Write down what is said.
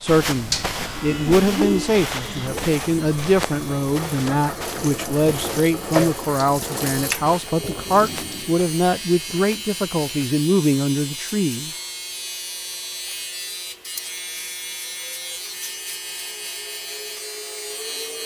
Certainly, it would have been safer to have taken a different road than that which led straight from the corral to Granite House, but the cart would have met with great difficulties in moving under the trees.